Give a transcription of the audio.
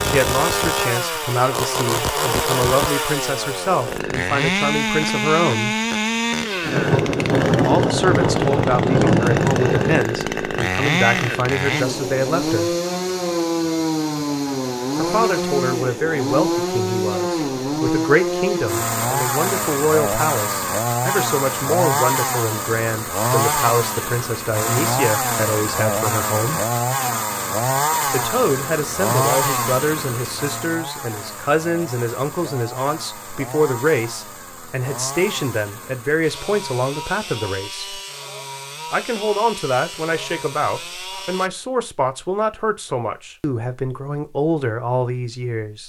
She had lost her chance to come out of the sea and become a lovely princess herself and find a charming prince of her own. All the servants told about leaving her at home with the hens and coming back and finding her just as they had left her. Her father told her what a very wealthy king he was, with a great kingdom and a wonderful royal palace, ever so much more wonderful and grand than the palace the Princess Dionysia had always had for her home. The toad had assembled all his brothers and his sisters and his cousins and his uncles and his aunts before the race, and had stationed them at various points along the path of the race. "I can hold on to that when I shake about, and my sore spots will not hurt so much." You have been growing older all these years.